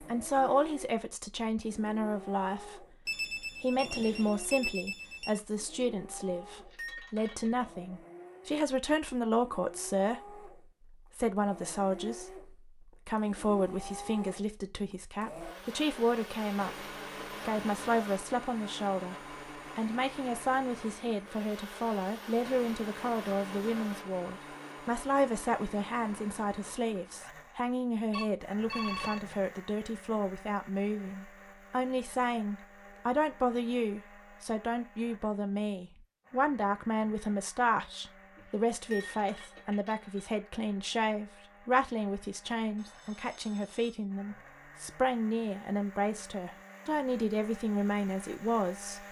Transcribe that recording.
And so all his efforts to change his manner of life, he meant to live more simply, as the students live, led to nothing. "She has returned from the law courts, sir," said one of the soldiers, coming forward with his fingers lifted to his cap. The chief warder came up, gave Maslova a slap on the shoulder, and making a sign with his head for her to follow, led her into the corridor of the women's ward. Maslova sat with her hands inside her sleeves, hanging her head and looking in front of her at the dirty floor without moving, only saying, "I don't bother you, so don't you bother me." One dark man with a moustache, the rest of his face and the back of his head clean shaved, rattling with his chains and catching her feet in them, sprang near and embraced her. Not only did everything remain as it was,